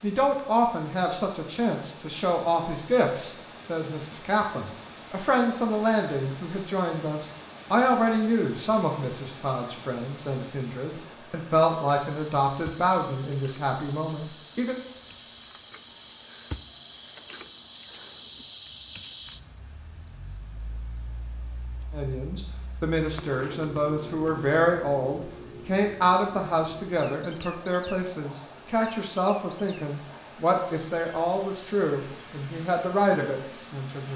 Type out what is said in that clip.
"He don't often have such a chance to show off his gifts," said Mrs. Caplin, a friend from the Landing who had joined us. I already knew some of Mrs. Todd's friends and kindred, and felt like an adopted Bowden in this happy moment. The ministers and those who were very old came out of the house together and took their places. Catch yourself a thinking, what if they all was true, and he had the right of it," answered